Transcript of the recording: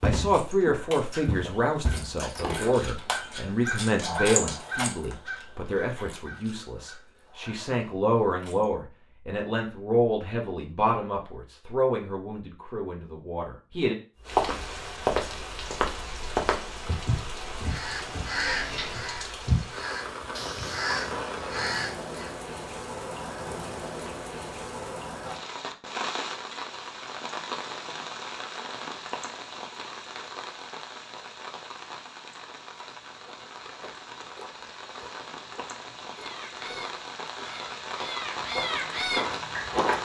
I saw 3 or 4 figures rouse themselves before her and recommence bailing feebly, but their efforts were useless. She sank lower and lower, and at length rolled heavily bottom upwards, throwing her wounded crew into the water.